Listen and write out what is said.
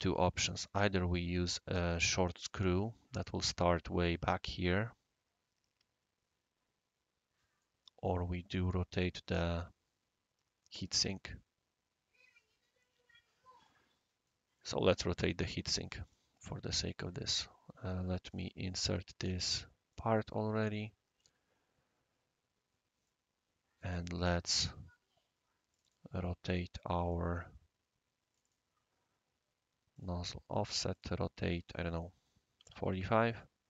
two options. Either we use a short screw that will start way back here, or we do rotate the heatsink. So let's rotate the heatsink for the sake of this. Let me insert this part already. And let's rotate our nozzle offset, rotate, I don't know, 45.